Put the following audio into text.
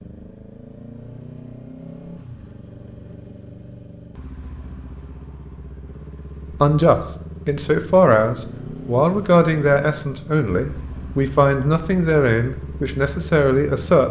Unjust, insofar as, while regarding their essence only, we find nothing therein which necessarily asserts